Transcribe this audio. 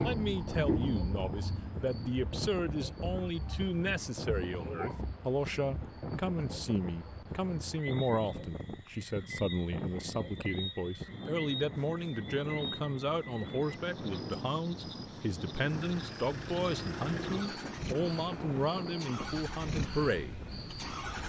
Let me tell you, novice, that the absurd is only too necessary on Earth. Alosha, come and see me. Come and see me more often, she said suddenly in a supplicating voice. Early that morning the general comes out on horseback with the hounds, his dependents, dog boys and huntsmen, all mounted round him in full hunting parade.